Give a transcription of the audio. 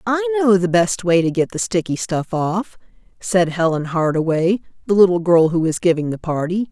"I know the best way to get the sticky stuff off," said Helen Hardaway, the little girl who was giving the party.